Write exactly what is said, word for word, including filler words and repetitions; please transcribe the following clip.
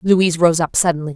Louise rose up suddenly.